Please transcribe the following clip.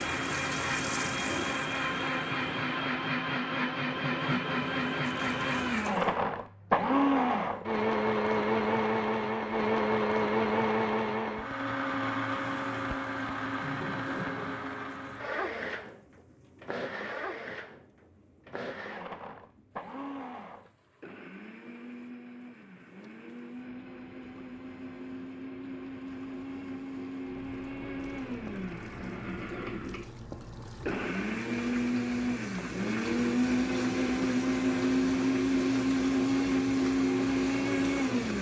(no speech)